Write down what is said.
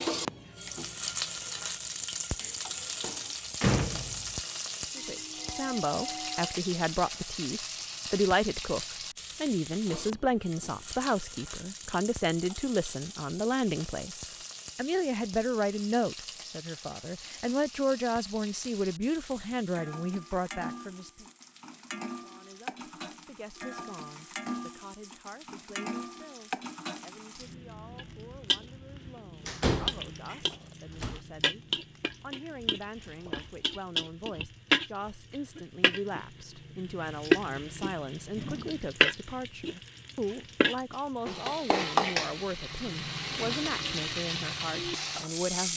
Sambo, after he had brought the tea, the delighted cook, and even Mrs. Blenkinsop, the housekeeper, condescended to listen on the landing-place. "Amelia had better write a note," said her father, "and let George Osborne see what a beautiful handwriting we have brought back from Miss P. The dawn is up, the guest is gone, the cottage hearth is blazing still. Heaven pity all poor wanderers lone. Bravo, Jos!" said Mr. Sedley. On hearing the bantering of which well-known voice, Jos instantly relapsed into an alarmed silence, and quickly took his departure. Who, like almost all women who are worth a pin, was a matchmaker in her heart, and would have